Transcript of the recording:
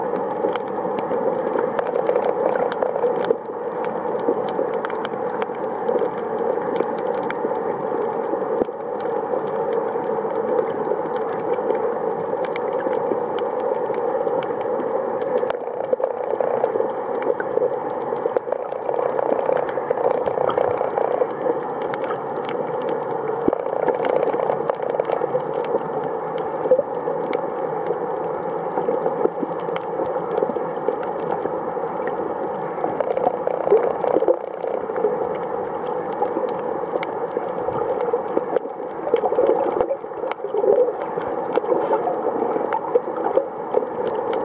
(no speech)